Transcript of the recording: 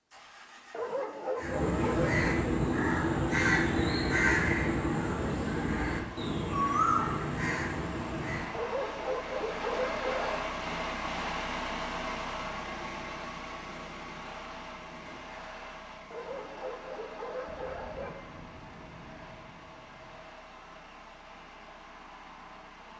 (no speech)